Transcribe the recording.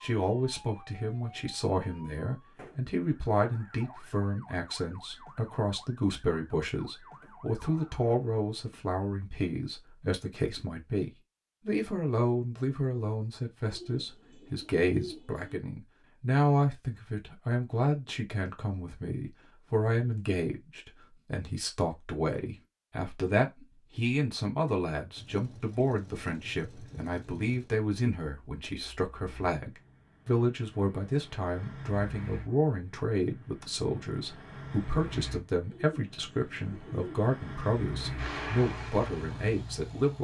She always spoke to him when she saw him there, and he replied in deep, firm accents across the gooseberry bushes, or through the tall rows of flowering peas, as the case might be. "Leave her alone, said Festus, his gaze blackening. "Now I think of it, I am glad she can't come with me, for I am engaged." And he stalked away. After that, he and some other lads jumped aboard the French ship, and I believe they was in her when she struck her flag. Villagers were by this time driving a roaring trade with the soldiers, who purchased of them every description of garden produce, milk, butter, and eggs at liberal